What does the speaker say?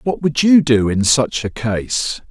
What would you do in such a case?